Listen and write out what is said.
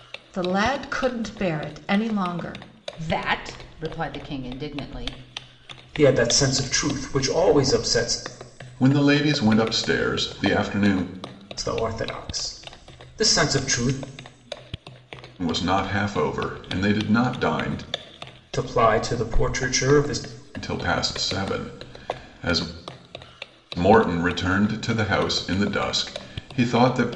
The lad couldn't bear it any longer. "That?" replied the king indignantly. He had that sense of truth which always upsets. When the ladies went upstairs the afternoon, the orthodox. The sense of truth was not half over, and they did not dine to ply to the portraiture of his until past 7. As Morton returned to the house in the dusk, he thought that